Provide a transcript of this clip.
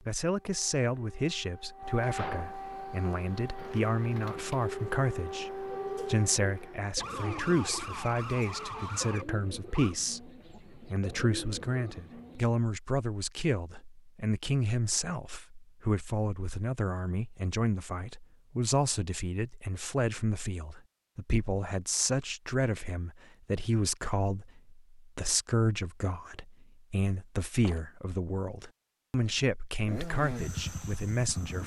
Basilicus sailed with his ships to Africa and landed the army not far from Carthage. Genseric asked for a truce for 5 days to consider terms of peace, and the truce was granted. Gelimer's brother was killed, and the king himself, who had followed with another army and joined the fight, was also defeated and fled from the field. The people had such dread of him that he was called the Scourge of God and the Fear of the World. A Roman ship came to Carthage with a messenger